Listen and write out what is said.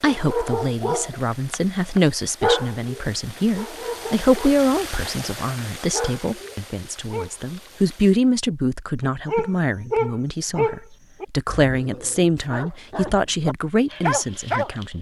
I hope the lady, said Robinson, hath no suspicion of any person here. I hope we are all persons of honor at this table, advanced towards them, whose beauty Mr. Booth could not help admiring the moment he saw her, declaring at the same time he thought she had great innocence in her countenance.